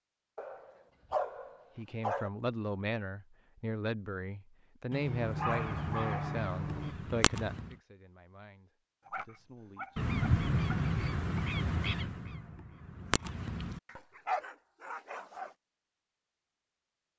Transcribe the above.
He came from Ludlow Manor, near Ledbury. The name had a slightly familiar sound, though I could not fix it in my mind. Medicinal leech.